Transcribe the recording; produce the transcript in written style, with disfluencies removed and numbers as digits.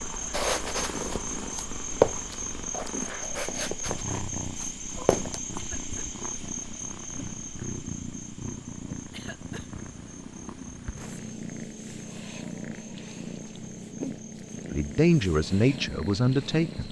The dangerous nature was undertaken.